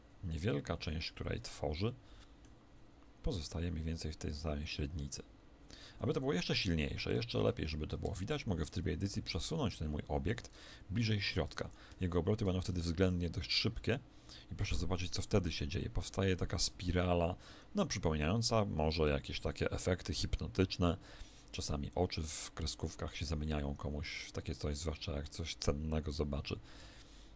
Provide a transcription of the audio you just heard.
Niewielka część, która jej tworzy, pozostaje mniej więcej w tej samej średnicy. Aby to było jeszcze silniejsze, jeszcze lepiej, żeby to było widać, mogę w trybie edycji przesunąć ten mój obiekt bliżej środka. Jego obroty będą wtedy względnie dość szybkie i proszę zobaczyć, co wtedy się dzieje. Powstaje taka spirala, no przypominająca może jakieś takie efekty hipnotyczne. Czasami oczy w kreskówkach się zamieniają komuś w takie coś, zwłaszcza jak coś cennego zobaczy.